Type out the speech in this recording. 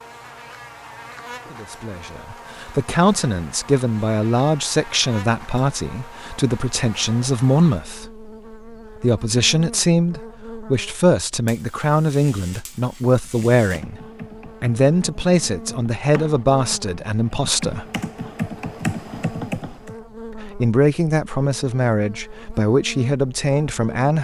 Displeasure, the countenance given by a large section of that party to the pretensions of Monmouth. The opposition, it seemed, wished first to make the crown of England not worth the wearing, and then to place it on the head of a bastard and impostor. In breaking that promise of marriage by which he had obtained from Anne